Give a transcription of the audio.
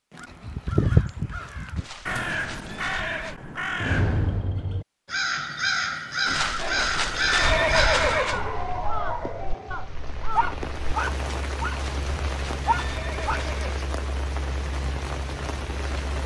(no speech)